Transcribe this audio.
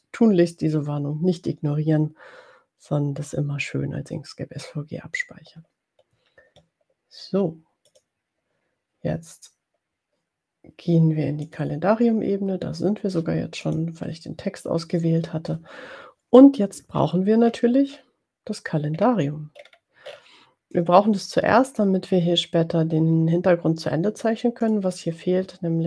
tunlichst diese Warnung nicht ignorieren, sondern das immer schön als Inkscape SVG abspeichern. So, jetzt gehen wir in die Kalendarium-Ebene. Da sind wir sogar jetzt schon, weil ich den Text ausgewählt hatte. Und jetzt brauchen wir natürlich das Kalendarium. Wir brauchen das zuerst, damit wir hier später den Hintergrund zu Ende zeichnen können, was hier fehlt, nämlich